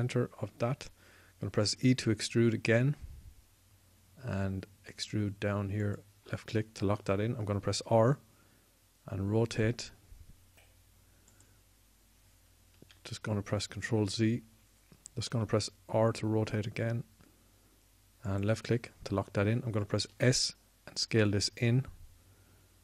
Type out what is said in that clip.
center of that. I'm going to press E to extrude again and extrude down here, left click to lock that in. I'm going to press R and rotate. Just going to press Control Z. Just going to press R to rotate again and left click to lock that in. I'm going to press S and scale this in.